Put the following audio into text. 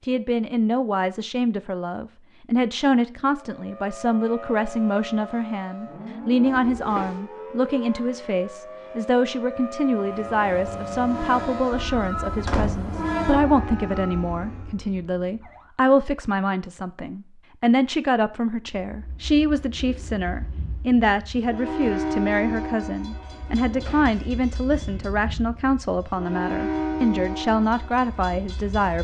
He had been in no wise ashamed of her love, and had shown it constantly by some little caressing motion of her hand, leaning on his arm, looking into his face, as though she were continually desirous of some palpable assurance of his presence. "But I won't think of it any more," continued Lily. "I will fix my mind to something." And then she got up from her chair. She was the chief sinner, in that she had refused to marry her cousin, and had declined even to listen to rational counsel upon the matter. Injured shall not gratify his desire